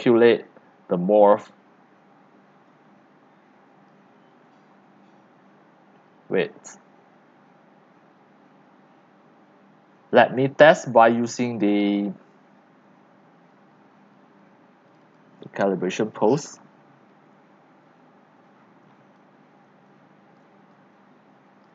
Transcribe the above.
calculate the morph. Wait. Let me test by using the calibration post.